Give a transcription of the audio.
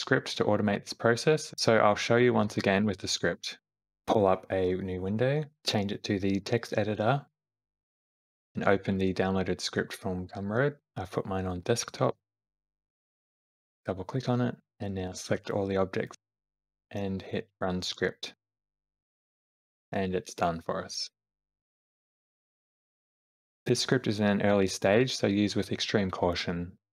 script to automate this process. So I'll show you once again with the script. Pull up a new window, change it to the text editor, and open the downloaded script from Gumroad. I've put mine on desktop. Double click on it, and now select all the objects and hit run script. And it's done for us. This script is in an early stage, so use with extreme caution.